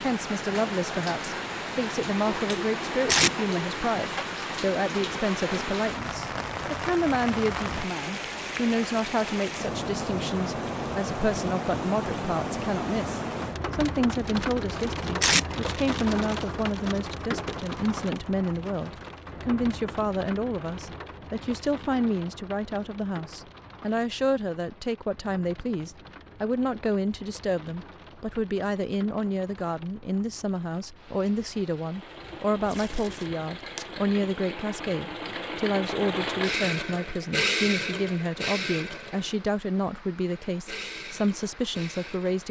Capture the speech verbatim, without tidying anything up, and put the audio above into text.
Hence Mister Lovelace, perhaps, thinks it the mark of a great spirit to humour his pride, though at the expense of his politeness. But can the man be a deep man, who knows not how to make such distinctions as a person of but moderate parts cannot miss? Some things have been told us yesterday, which came from the mouth of one of the most desperate and insolent men in the world, to convince your father and all of us, that you still find means to write out of the house. And I assured her, that take what time they pleased, I would not go in to disturb them, but would be either in or near the garden, in this summer house, or in the cedar one, or about my poultry yard, or near the great cascade, till I was ordered to return to my prison, soon as she given her to obviate, as she doubted not would be the case, some suspicions that were raised